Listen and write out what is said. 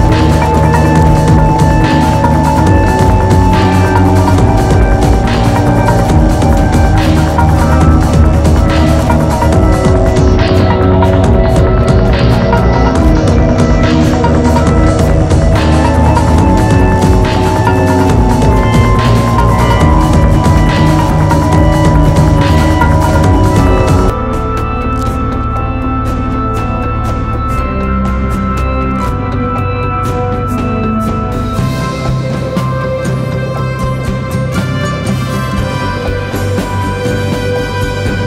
(no speech)